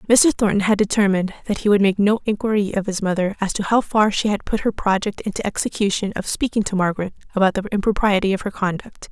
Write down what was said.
Mr. Thornton had determined that he would make no inquiry of his mother as to how far she had put her project into execution of speaking to Margaret about the impropriety of her conduct.